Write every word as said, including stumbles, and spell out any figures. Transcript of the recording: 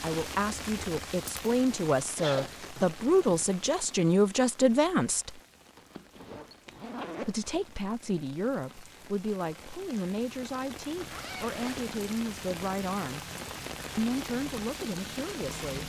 I will ask you to explain to us, sir, the brutal suggestion you have just advanced. But to take Patsy to Europe would be like pulling the Major's eye teeth or amputating his good right arm, and then turn to look at him curiously.